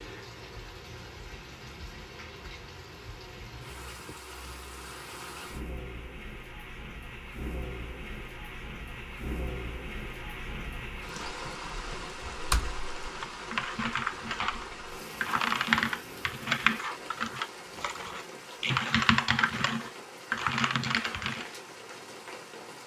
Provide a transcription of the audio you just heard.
(no speech)